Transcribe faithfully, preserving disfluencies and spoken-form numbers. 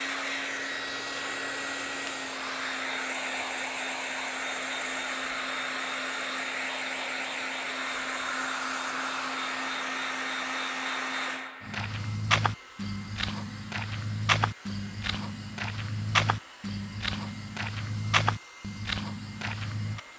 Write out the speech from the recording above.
(no speech)